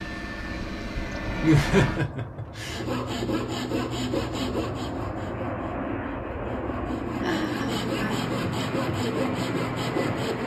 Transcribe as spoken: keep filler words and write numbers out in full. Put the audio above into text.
(no speech)